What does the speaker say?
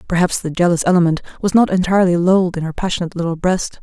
Perhaps the jealous element was not entirely lulled in her passionate little breast.